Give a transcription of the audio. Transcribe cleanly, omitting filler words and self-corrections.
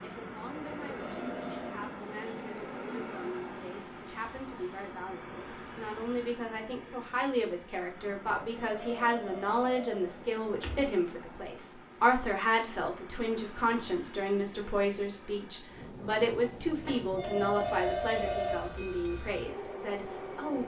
It was long been my wish that he should have the management of the woods on the estate, which happened to be very valuable. Not only because I think so highly of his character, but because he has the knowledge and the skill which fit him for the place. Arthur had felt a twinge of conscience during Mr. Poyser's speech, but it was too feeble to nullify the pleasure he felt in being praised. It said, "Oh,